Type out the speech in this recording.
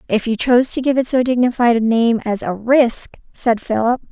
If you chose to give it so dignified a name as a risk, said Philip,